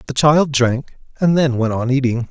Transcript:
The child drank and then went on eating.